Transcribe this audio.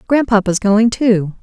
Grandpapa's going too.